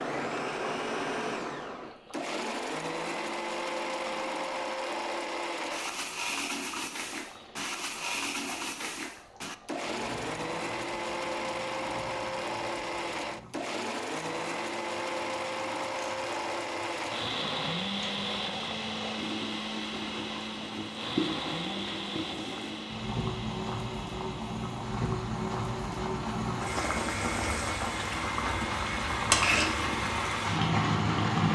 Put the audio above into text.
(no speech)